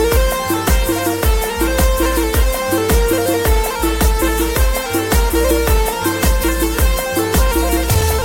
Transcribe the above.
(no speech)